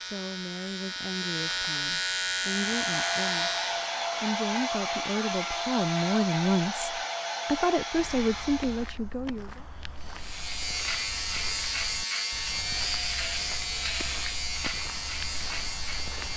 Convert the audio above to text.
So Mary was angry with Tom, angry and earnest, and Jane felt the irritable Paul more than once. "I thought at first I would simply let you go your way."